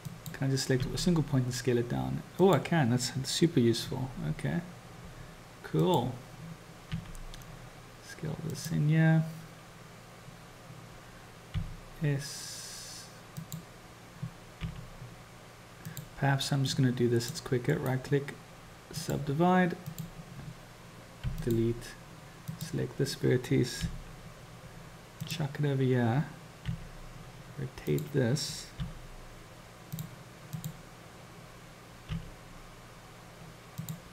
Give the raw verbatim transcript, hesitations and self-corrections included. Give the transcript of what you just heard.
Can I just select a single point and scale it down? Oh, I can. That's, that's super useful. Okay, cool. Scale this in, yeah. Yes. Perhaps I'm just going to do this. It's quicker. Right click, subdivide, delete, select this vertex, chuck it over here, rotate this.